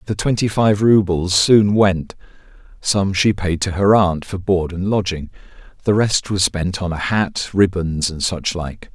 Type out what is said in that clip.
The 25 rubles soon went. Some she paid to her aunt for board and lodging. The rest was spent on a hat, ribbons, and such like.